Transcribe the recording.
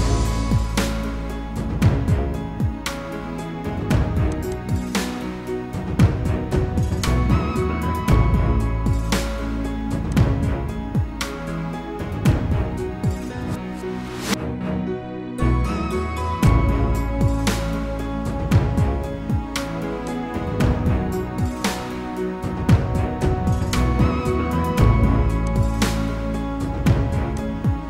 (no speech)